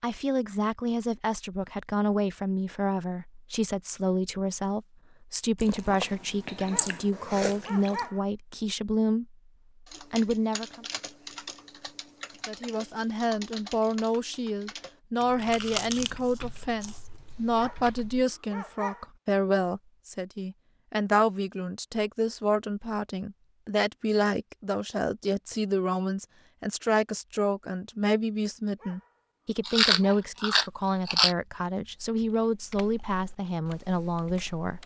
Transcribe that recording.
"I feel exactly as if Esterbrook had gone away from me forever," she said slowly to herself, stooping to brush her cheek against a dew-cold, milk-white Keisha bloom, and would never come. That he was unhelmed and bore no shield, nor had he any coat of fence, naught but a deerskin frock. "Farewell," said he, "and thou, Wiglund, take this word in parting, that belike thou shalt yet see the Romans, and strike a stroke, and maybe be smitten." He could think of no excuse for calling at the Barrett cottage, so he rode slowly past the hamlet and along the shore.